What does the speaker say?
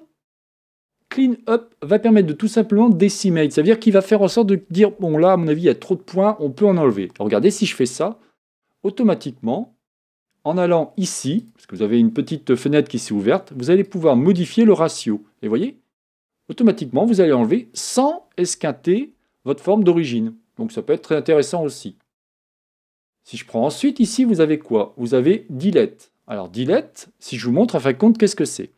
Clean up va permettre de tout simplement decimate. Ça veut dire qu'il va faire en sorte de dire, bon là, à mon avis, il y a trop de points, on peut en enlever. Regardez, si je fais ça, automatiquement, en allant ici, parce que vous avez une petite fenêtre qui s'est ouverte, vous allez pouvoir modifier le ratio. Et vous voyez, automatiquement, vous allez enlever sans esquinter votre forme d'origine. Donc ça peut être très intéressant aussi. Si je prends ensuite, ici, vous avez quoi? Vous avez delete. Alors delete, si je vous montre, en fin de compte, qu'est-ce que c'est?